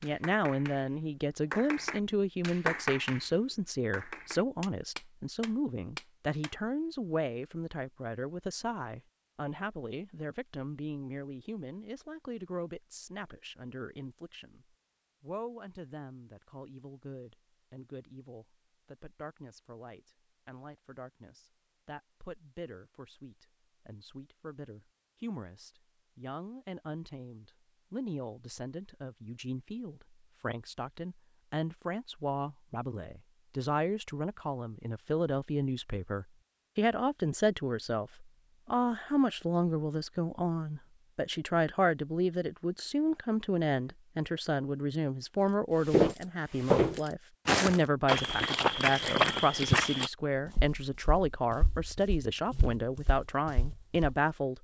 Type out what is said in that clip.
Yet now and then he gets a glimpse into a human vexation so sincere, so honest, and so moving, that he turns away from the typewriter with a sigh. Unhappily, their victim, being merely human, is likely to grow a bit snappish under infliction. Woe unto them that call evil good, and good evil, that put darkness for light, and light for darkness, that put bitter for sweet, and sweet for bitter. Humorist, young and untamed, lineal descendant of Eugene Field, Frank Stockton, and Francois Rabelais, desires to run a column in a Philadelphia newspaper. She had often said to herself, "Ah, how much longer will this go on?" But she tried hard to believe that it would soon come to an end, and her son would resume his former orderly and happy mode of life. One never buys a package of tobacco, crosses a city square, enters a trolley car, or studies a shop window without trying, in a baffled,